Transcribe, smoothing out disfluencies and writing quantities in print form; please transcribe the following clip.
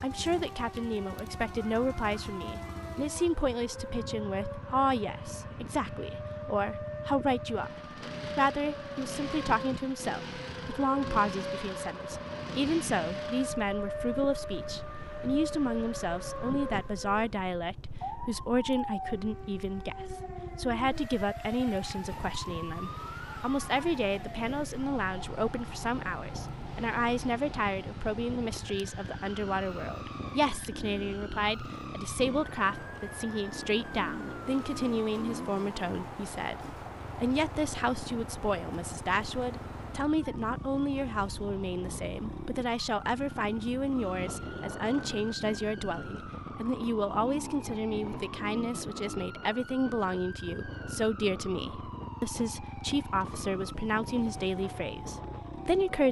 I'm sure that Captain Nemo expected no replies from me, and it seemed pointless to pitch in with, "Ah yes, exactly," or "How right you are." Rather, he was simply talking to himself, with long pauses between sentences. Even so, these men were frugal of speech, and used among themselves only that bizarre dialect whose origin I couldn't even guess, so I had to give up any notions of questioning them. Almost every day, the panels in the lounge were open for some hours, and our eyes never tired of probing the mysteries of the underwater world. "Yes," the Canadian replied, "a disabled craft that's sinking straight down." Then continuing his former tone, he said, "And yet this house you would spoil, Mrs. Dashwood. Tell me that not only your house will remain the same, but that I shall ever find you and yours as unchanged as your dwelling, and that you will always consider me with the kindness which has made everything belonging to you so dear to me." His chief officer was pronouncing his daily phrase. Then it occurred